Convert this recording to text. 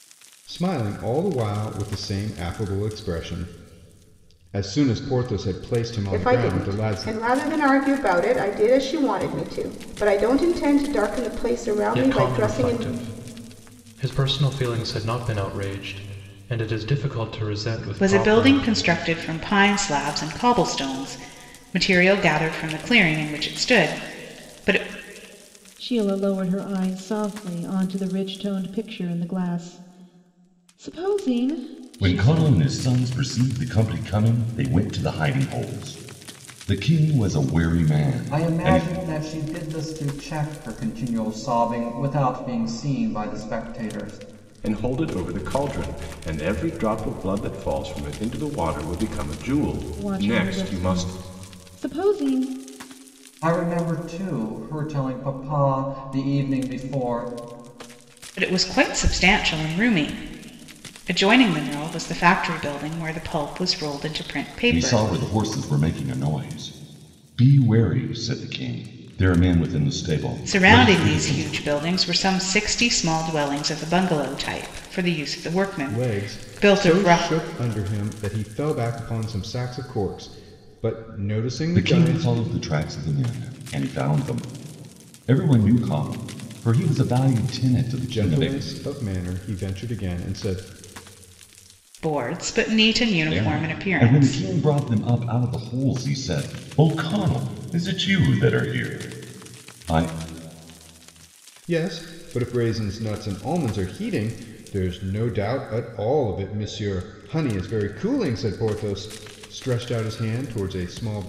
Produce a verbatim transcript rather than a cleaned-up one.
smiling all the while with the same affable expression. As soon as Porthos had placed him on the ground, the lads... And rather than argue about it, I did as she wanted me to. But I don't intend to darken the place around me by dressing in... His personal feelings had not been outraged, and it is difficult to resent with... Was a building constructed from pine slabs and cobblestones, material gathered from the clearing in which it stood. But it... Sheila lowered her eyes softly onto the rich-toned picture in the glass. Supposing... When Conall and his sons perceived the company coming, they went to the hiding holes. The king was a wary man. I imagine that she did this to check her continual sobbing without being seen by the spectators. And hold it over the cauldron, and every drop of blood that falls from it into the water will become a jewel. Watching Next, you must... Supposing... I remember, too, her telling Papa the evening before. But it was quite substantial and roomy. Adjoining the mill was the factory building where the pulp was rolled into print paper. We saw where the horses were making a noise. Be wary, said the king. There are men within the stable. Surrounding these huge buildings were some sixty small dwellings of the bungalow type, for the use of the workmen. Legs built of rough... shook under him that he fell back upon some sacks of corks, but noticing the, the king giants... followed the tracks of the men, and he found them. Everyone knew Conall, for he was a valued tenant of the gentleness of manner. He ventured again and said... Boards, but neat and uniform in appearance. And when the king brought them up out of the holes, he said, "O Conall, is it you that are here?" I... Yes, but if raisins, nuts, and almonds are heating, there's no doubt at all of it, monsieur. Honey is very cooling, said Porthos, stretched out his hand towards a small